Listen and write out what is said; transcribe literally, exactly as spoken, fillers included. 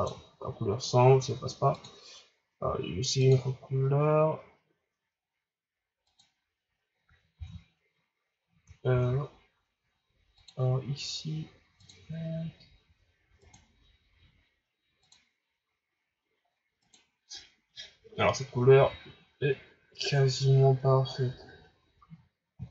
la couleur sombre, ça passe pas. Alors, ici une autre couleur. Euh, alors ici. Alors cette couleur est quasiment parfaite.